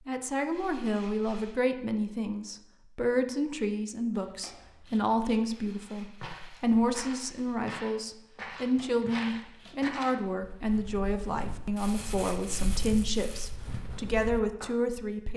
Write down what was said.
At Sagamore Hill we love a great many things, birds and trees and books and all things beautiful, and horses and rifles and children and hard work and the joy of life, on the floor with some tin ships, together with 2 or 3